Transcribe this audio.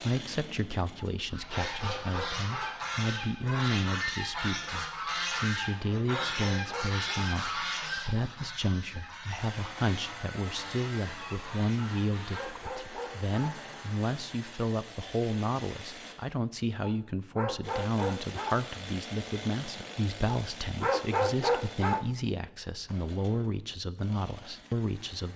I accept your calculations, Captain, I replied. I'd be ill-mannered to dispute them, since your daily experience bears them out. But at this juncture, I have a hunch that we're still left with one real difficulty. Then, unless you fill up the whole Nautilus, I don't see how you can force it down into the heart of these liquid masses. These ballast tanks exist within easy access in the lower reaches of the Nautilus.